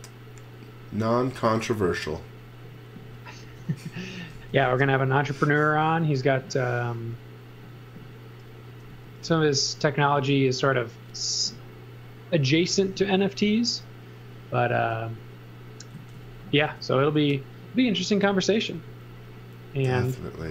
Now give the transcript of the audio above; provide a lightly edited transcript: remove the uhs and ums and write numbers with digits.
Non-controversial. Yeah, we're going to have an entrepreneur on. He's got some of his technology is sort of adjacent to NFTs, but yeah, so it'll be an interesting conversation. And